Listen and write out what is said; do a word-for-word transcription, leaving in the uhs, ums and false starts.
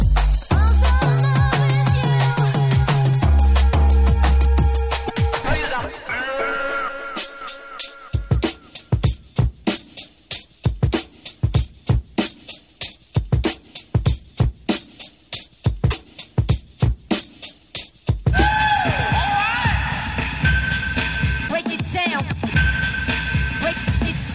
(no speech)